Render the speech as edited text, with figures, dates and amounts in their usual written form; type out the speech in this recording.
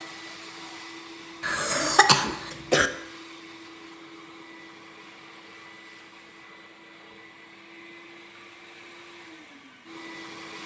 (no speech)